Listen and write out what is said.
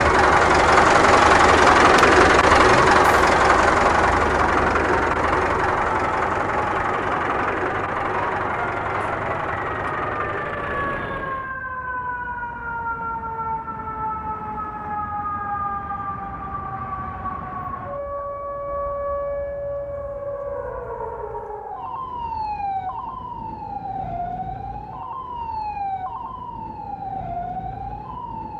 (no speech)